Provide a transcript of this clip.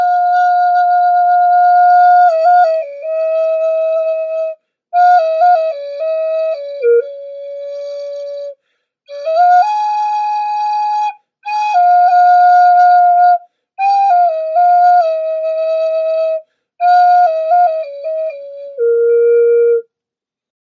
(no speech)